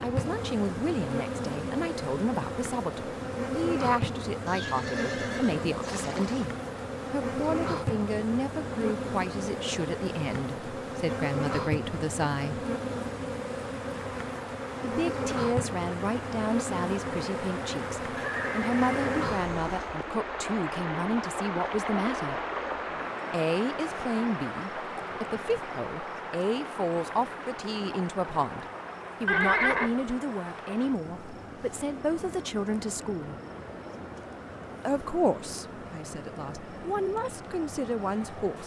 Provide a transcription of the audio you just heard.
I was lunching with William next day, and I told him about the saboteur. He dashed at it light-heartedly and made the answer 17. Her poor little finger never grew quite as it should at the end, said Grandmother Great with a sigh. The big tears ran right down Sally's pretty pink cheeks, and her mother and grandmother and Cook too came running to see what was the matter. A is playing B. At the 5th hole, A falls off the tee into a pond. He would not let Nina do the work anymore, but sent both of the children to school. Of course, I said at last, one must consider one's horse